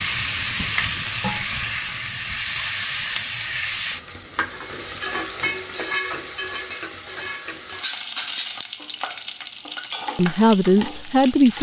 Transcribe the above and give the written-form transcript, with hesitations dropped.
Inhabitants had to be